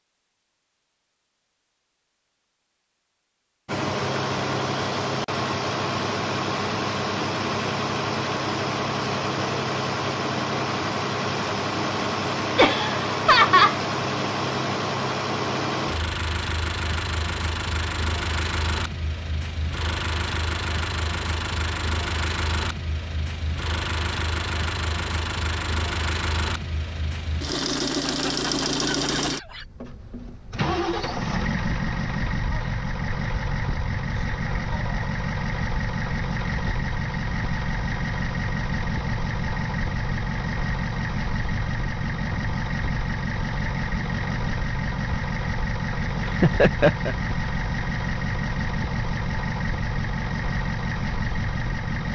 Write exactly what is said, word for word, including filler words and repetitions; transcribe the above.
(no speech)